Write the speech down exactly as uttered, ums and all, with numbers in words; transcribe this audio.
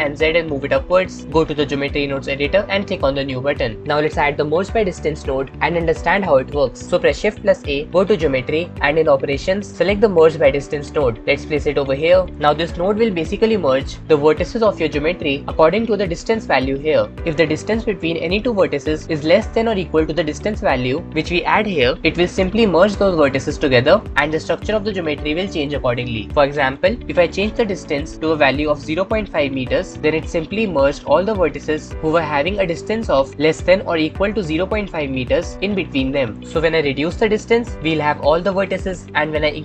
and Z and move it upwards. Go to the Geometry Nodes editor and click on the new button. Now let's add the merge by distance node and understand how it works. So press Shift plus A, go to Geometry, and in Operations, select the merge by distance node. Let's place it over here. Now this node will basically merge the vertices of your geometry according to the distance value here. If the distance between any two vertices is less than or equal to the distance value which we add here, it will simply merge those vertices together and the structure of the geometry will change accordingly. For example, if I change the distance to a value of zero point five meters, then it simply merged all the vertices who were having a distance of less than or equal to zero point five meters in between them. So when I reduce the distance, we'll have all the vertices, and when I